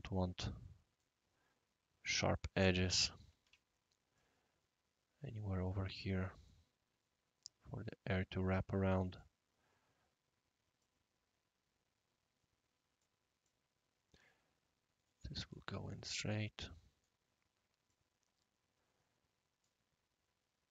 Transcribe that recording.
want sharp edges anywhere over here for the air to wrap around. This will go in straight.